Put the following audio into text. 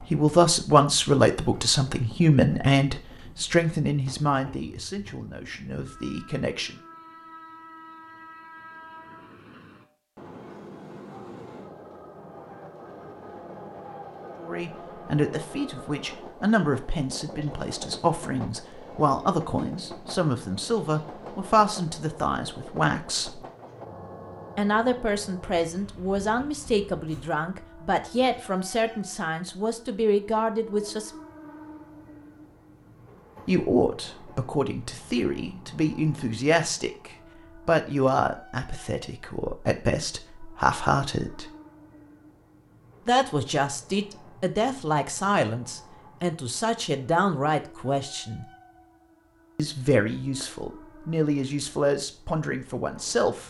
He will thus once relate the book to something human and strengthen in his mind the essential notion of the connection. And at the feet of which a number of pence had been placed as offerings, while other coins, some of them silver, were fastened to the thighs with wax. Another person present was unmistakably drunk, but yet from certain signs was to be regarded with suspicion. You ought, according to theory, to be enthusiastic, but you are apathetic or, at best, half-hearted. That was just it. A death-like silence, and to such a downright question. Is very useful, nearly as useful as pondering for oneself